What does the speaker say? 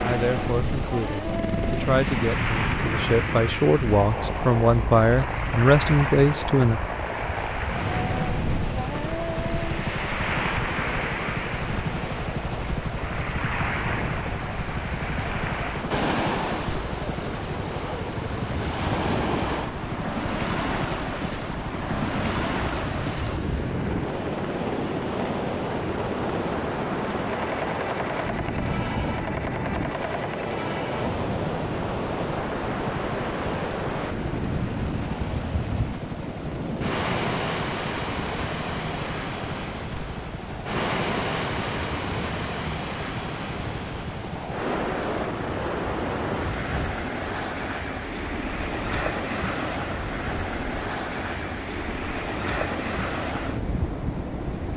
I therefore concluded to try to get home to the ship by short walks from one fire and resting place to another.